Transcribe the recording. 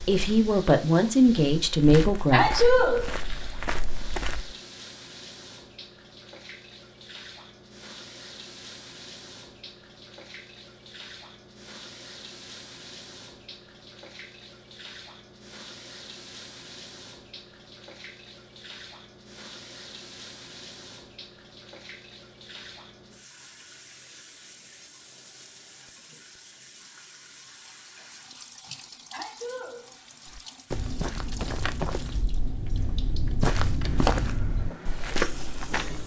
If he were but once engaged to Mabel Grex.